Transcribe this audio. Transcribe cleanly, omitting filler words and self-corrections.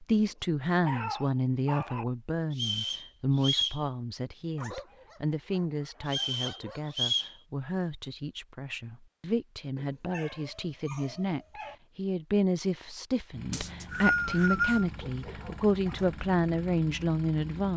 These two hands, one in the other, were burning, the moist palms adhered, and the fingers, tightly held together, were hurt at each pressure. The victim had buried his teeth in his neck. He had been as if stiffened, acting mechanically, according to a plan arranged long in advance.